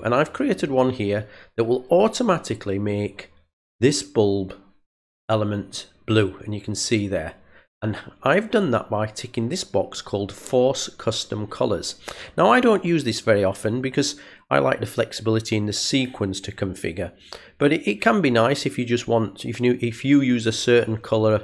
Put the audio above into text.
And I've created one here that will automatically make this bulb element blue, and you can see there. And I've done that by ticking this box called Force Custom Colors. Now I don't use this very often because I like the flexibility in the sequence to configure, but it can be nice if you just want, if you use a certain color